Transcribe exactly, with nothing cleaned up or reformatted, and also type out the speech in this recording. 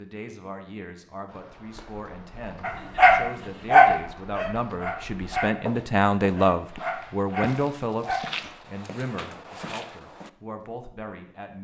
The days of our years are but threescore and ten, shows that their days without number should be spent in the town they loved, where Wendell Phillips and Rimmer the sculptor, who are both buried at